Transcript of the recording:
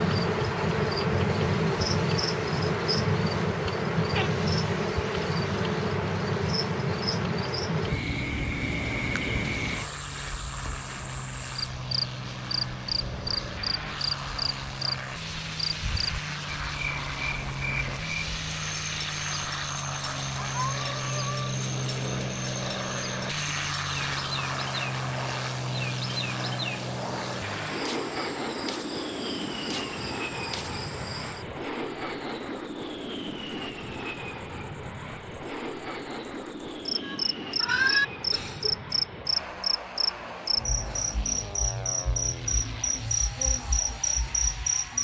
(no speech)